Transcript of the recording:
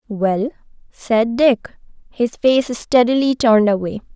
"Well," said Dick, his face steadily turned away.